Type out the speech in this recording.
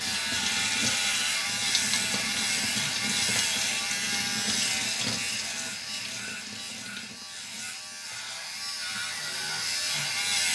(no speech)